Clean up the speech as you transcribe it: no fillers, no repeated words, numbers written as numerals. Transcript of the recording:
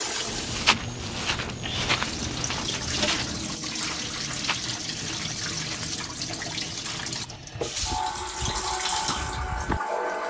(no speech)